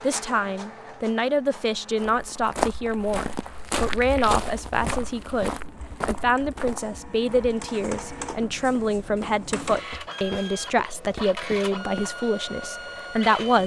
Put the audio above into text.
This time, the Knight of the Fish did not stop to hear more, but ran off as fast as he could, and found the princess bathed in tears and trembling from head to foot, and distress that he had created by his foolishness, and that was